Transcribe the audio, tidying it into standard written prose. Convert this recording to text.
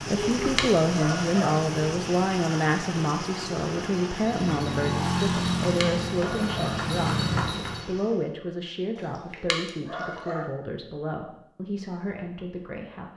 A few feet below him, young Oliver was lying on a mass of mossy soil which was apparently on the verge of slipping over a sloping shelf of rock, below which was a sheer drop of 30 feet to the cool boulders below. He saw her enter the gray house.